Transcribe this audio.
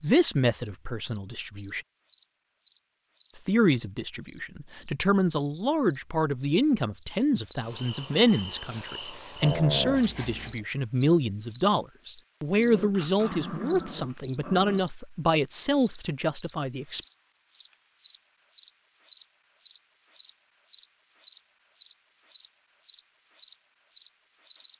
This method of personal distribution, theories of distribution, determines a large part of the income of tens of thousands of men in this country, and concerns the distribution of millions of dollars, where the result is worth something but not enough by itself to justify the expense.